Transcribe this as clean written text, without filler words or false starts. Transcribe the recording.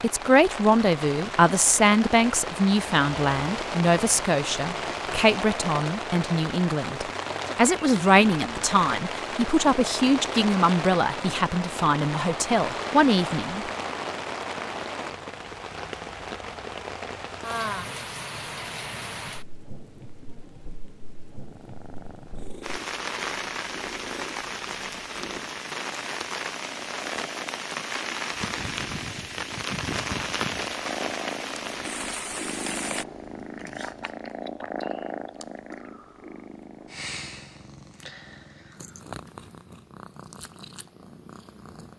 Its great rendezvous are the sandbanks of Newfoundland, Nova Scotia, Cape Breton and New England. As it was raining at the time, he put up a huge gingham umbrella he happened to find in the hotel one evening.